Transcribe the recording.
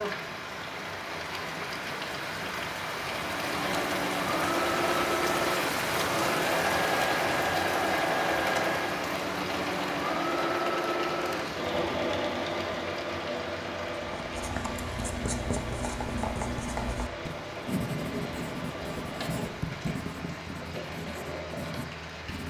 (no speech)